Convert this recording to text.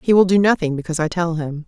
He will do nothing because I tell him.